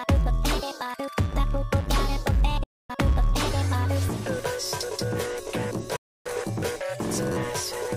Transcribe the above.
(no speech)